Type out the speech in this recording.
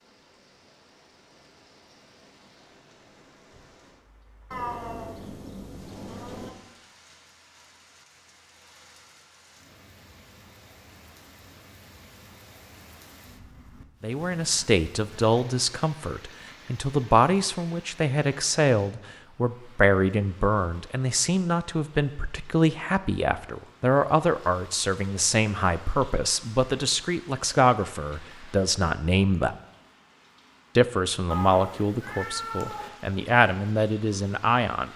They were in a state of dull discomfort until the bodies from which they had exhaled were buried and burned, and they seemed not to have been particularly happy afterward. There are other arts serving the same high purpose, but the discreet lexicographer does not name them. It differs from the molecule, the corpuscle, and the atom in that it is an ion,